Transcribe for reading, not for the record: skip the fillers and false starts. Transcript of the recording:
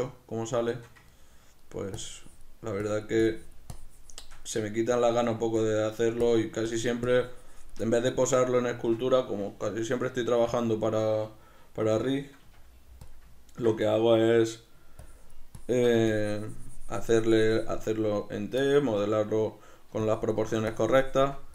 como sale, pues la verdad que se me quitan la gana un poco de hacerlo, y casi siempre, en vez de posarlo en escultura, como casi siempre estoy trabajando para rig, lo que hago es hacerlo en T, modelarlo con las proporciones correctas